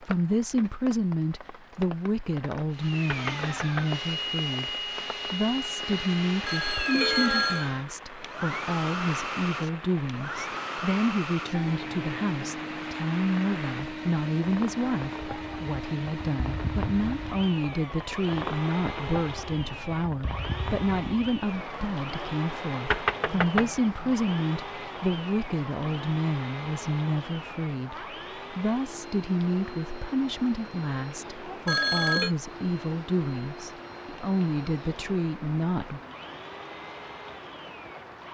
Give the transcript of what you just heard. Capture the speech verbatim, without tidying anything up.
From this imprisonment the wicked old man was never freed. Thus did he meet with punishment at last for all his evil doings. Then he returned to the house, telling no one, not even his wife, what he had done. But not only did the tree not burst into flower, but not even a bud came forth. From this imprisonment the wicked old man was never freed. Thus did he meet with punishment at last for all his evil doings. Only did the tree not